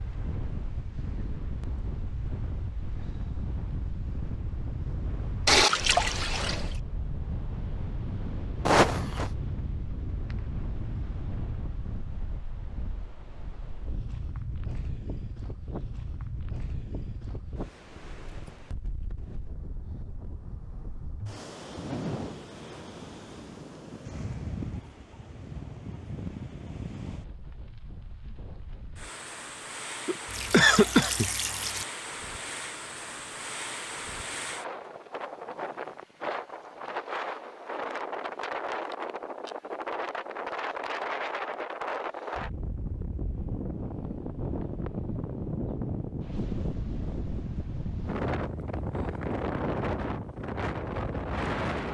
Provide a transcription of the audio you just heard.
(no speech)